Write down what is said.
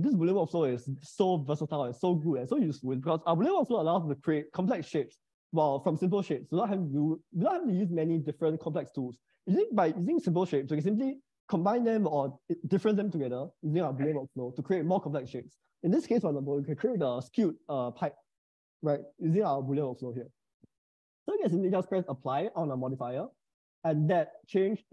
this Boolean workflow is so versatile and so good and so useful because our Boolean workflow allows us to create complex shapes from simple shapes without having to use many different complex tools. By using simple shapes, we can simply combine them or difference them together using our Boolean workflow to create more complex shapes. In this case, for example, we can create a skewed pipe, right, using our Boolean workflow here. So you can simply just press apply on a modifier, and that change